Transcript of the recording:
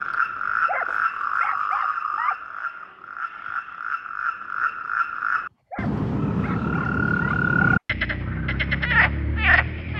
(no speech)